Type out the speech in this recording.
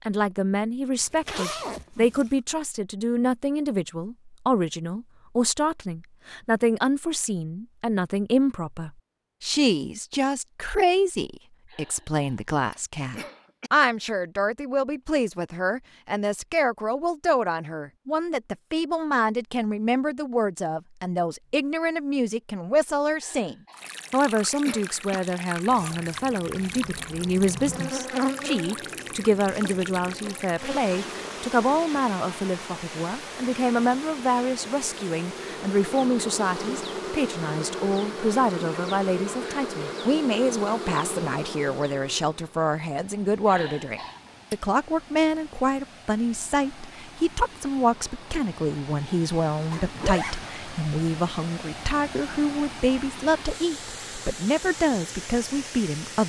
and like the men he respected, they could be trusted to do nothing individual, original, or startling, nothing unforeseen, and nothing improper. "She's just crazy," explained the Glass Cat. "I'm sure Dorothy will be pleased with her, and the Scarecrow will dote on her. One that the feeble-minded can remember the words of, and those ignorant of music can whistle or sing." However, some dukes wear their hair long, and the fellow indubitably knew his business. She, to give her individuality fair play, took up all manner of philanthropic work, and became a member of various rescuing and reforming societies, patronized or presided over by ladies of title. "We may as well pass the night here, where there is shelter for our heads and good water to drink." The Clockwork Man is quite a funny sight. He talks and walks mechanically when he's wound up tight. And we've a hungry tiger who would babies love to eat, but never does because we feed him